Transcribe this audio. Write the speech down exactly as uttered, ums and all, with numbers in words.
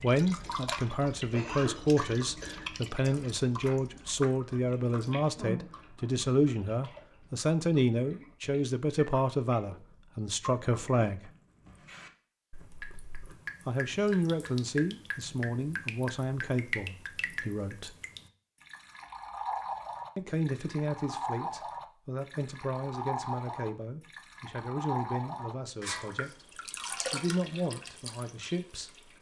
When, at comparatively close quarters, the pennant of Saint George soared to the Arabella's masthead to disillusion her, the Santo Nino chose the better part of valour and struck her flag. "I have shown your Excellency this morning of what I am capable," he wrote. When it came to fitting out his fleet for that enterprise against Maracaibo, which had originally been Levasseur's project, he did not want for either ships,